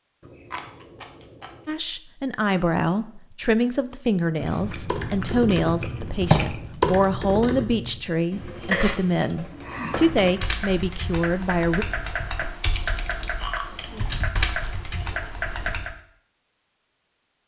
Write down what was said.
An eyebrow, trimmings of the fingernails and toenails of the patient, bore a hole in a beech tree, and put them in. Toothache may be cured by a